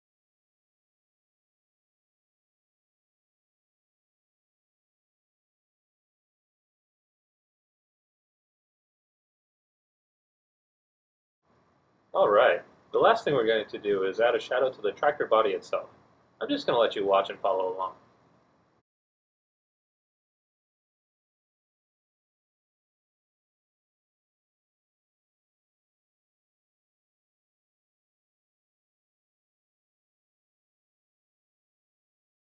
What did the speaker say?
Alright, the last thing we're going to do is add a shadow to the tractor body itself. I'm just going to let you watch and follow along.